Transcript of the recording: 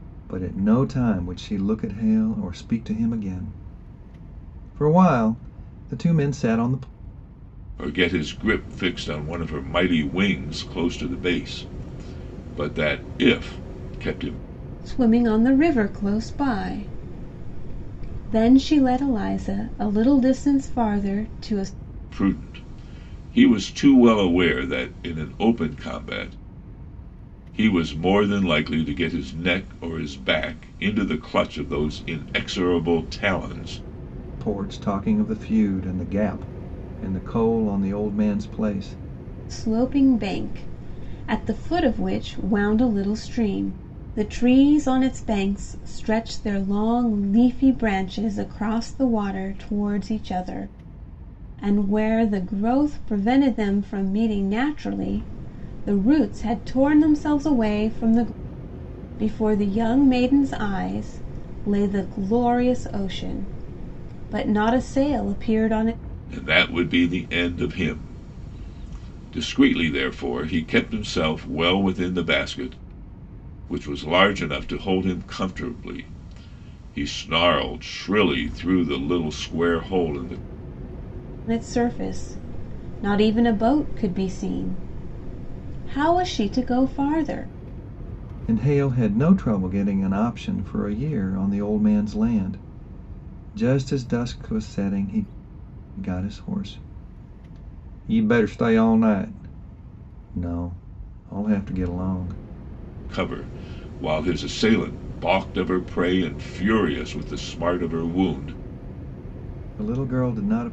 but at no time would she look at Hale or speak to him again. For a while, the two men sat on the or get his grip fixed on one of her mighty wings close to the base. But that if kept him swimming on the river close by. Then she led Eliza a little distance farther to a prudent. He was too well aware that in an open combat he was more than likely to get his neck or his back into the clutch of those inexorable talons. Ports talking of the feud and the gap and the coal on the old man's place. Sloping bank, at the foot of which wound a little stream. The trees on its banks stretched their long leafy branches across the water towards each other, and where the growth prevented them from meeting naturally, the roots had torn themselves away from the ground. Before the young maiden's eyes lay the glorious ocean, but not a sail appeared on it. And that would be the end of him. Discreetly, therefore, he kept himself well within the basket, which was large enough to hold him comfortably. He snarled shrilly through the little square hole in its surface. Not even a boat could be seen. How was she to go farther? And Hale had no trouble getting an option for a year on the old man's land. Just as dusk was setting, he got his horse. "You better stay all night." "No, I'll have to get along." Cover, while his assailant, balked of her prey and furious with the smart of her wound. The little girl did not